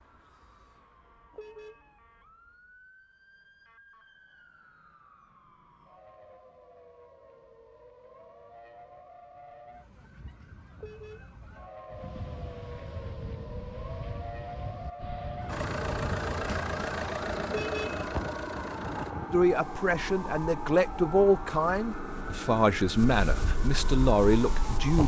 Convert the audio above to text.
Through oppression and neglect of all kind? Farge's manner, Mr. Lorry looked dubious.